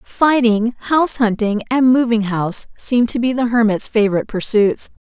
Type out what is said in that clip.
Fighting, house hunting, and moving house seem to be the hermit's favorite pursuits.